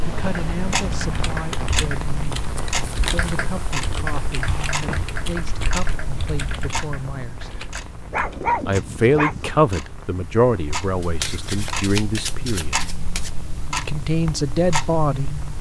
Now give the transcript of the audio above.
We cut an ample supply of bread and meat, filled a cup with coffee, and placed cup and plate before Myers. I have fairly covered the majority of railway systems during this period. It contains a dead body,